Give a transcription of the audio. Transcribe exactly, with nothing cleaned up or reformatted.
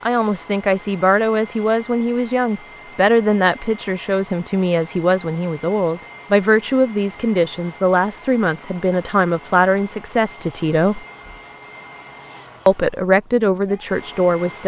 I almost think I see Bardo as he was when he was young, better than that picture shows him to me as he was when he was old. By virtue of these conditions, the last three months had been a time of flattering success to Tito. The pulpit erected over the church door was